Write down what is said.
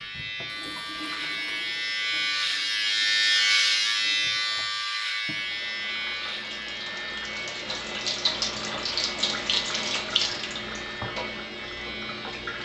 (no speech)